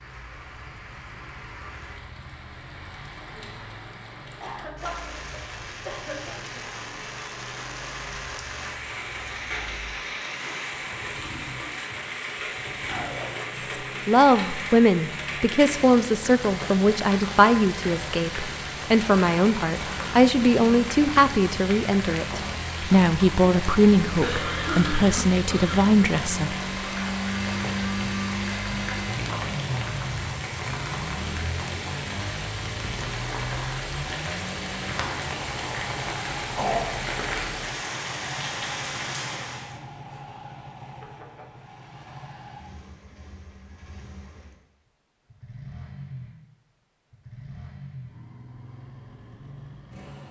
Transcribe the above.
Love, women, the kiss forms the circle from which I defy you to escape. And for my own part, I should be only too happy to re-enter it. Now he bore a pruning hook and personated a vine dresser.